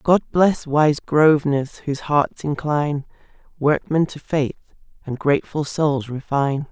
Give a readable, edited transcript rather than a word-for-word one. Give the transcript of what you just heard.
God bless wise Grosvenors whose hearts incline, workmen to faith, and grateful souls refine.